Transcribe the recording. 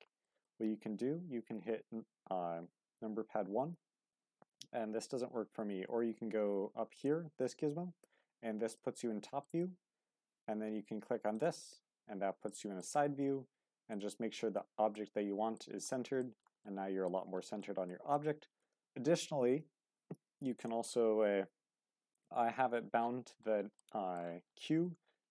what you can do, you can hit number pad 1, and this doesn't work for me, or you can go up here, this gizmo, and this puts you in top view, and then you can click on this, and that puts you in a side view, and just make sure the object that you want is centered, and now you're a lot more centered on your object. Additionally, you can also, I have it bound to the queue